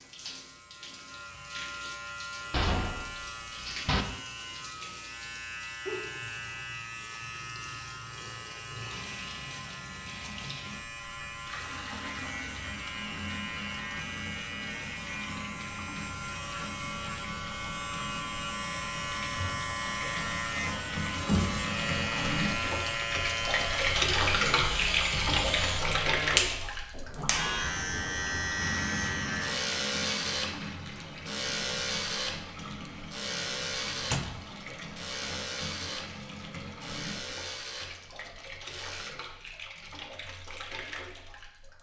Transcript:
(no speech)